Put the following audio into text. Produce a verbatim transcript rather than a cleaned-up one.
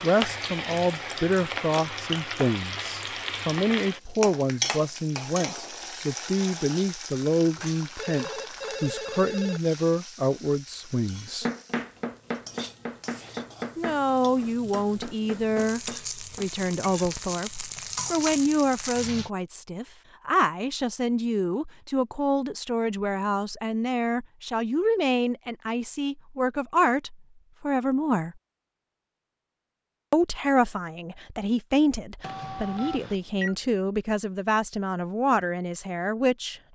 Rest from all bitter thoughts and things. From many a poor one's blessings went with thee beneath the low green tent whose curtain never outward swings. "No, you won't either," returned Oglethorpe, "for when you are frozen quite stiff I shall send you to a cold storage warehouse, and there shall you remain an icy work of art forevermore." So terrifying that he fainted, but immediately came to because of the vast amount of water in his hair, which